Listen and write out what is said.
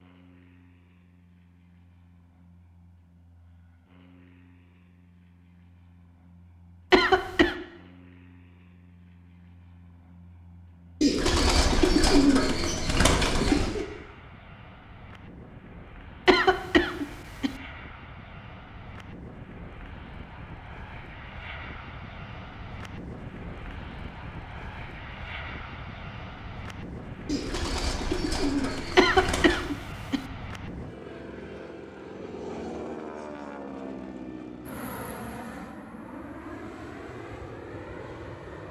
(no speech)